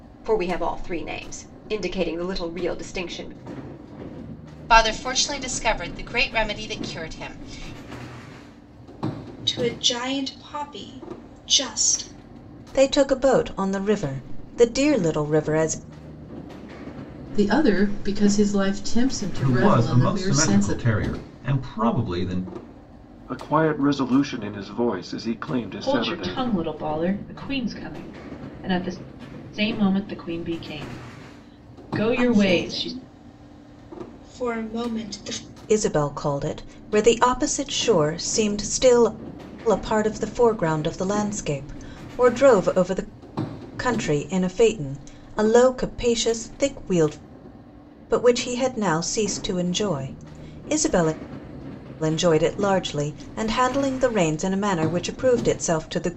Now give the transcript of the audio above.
for we have all 3 names, indicating the little real distinction. Father fortunately discovered the great remedy that cured him. To a giant poppy, just. They took a boat on the river, the dear little river as the other because his life tempts him to revel in the mere sense of terrier, and probably a quiet resolution in his voice as he claimed his Saturday. Hold your tongue, little baller. The Queen's coming. And at the same moment, the Queen Bee came. Go your ways. She's... For a moment, Isabel called it, where the opposite shore seemed still a part of the foreground of the landscape, or drove over the country in a phaeton, a low, capacious, thick-wheeled, but which he had now ceased to enjoy. Isabel enjoyed it largely, and handling the reins in a manner which approved itself to the